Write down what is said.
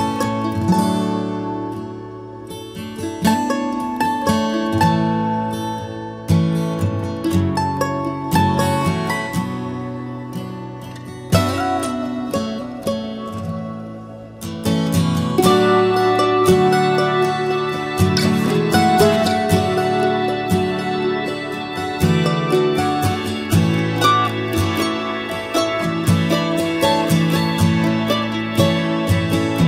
(no speech)